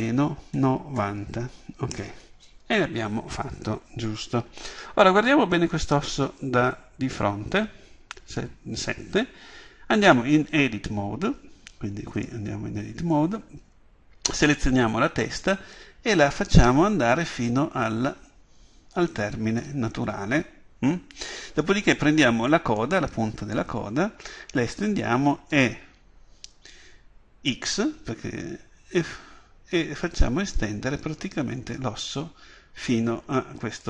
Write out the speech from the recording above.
meno 90. Ok, e l'abbiamo fatto giusto. Ora guardiamo bene quest'osso da di fronte, 7, andiamo in edit mode, quindi qui andiamo in edit mode, selezioniamo la testa e la facciamo andare fino al termine naturale. Dopodiché prendiamo la coda, la punta della coda, la estendiamo e X, e facciamo estendere praticamente l'osso fino a questo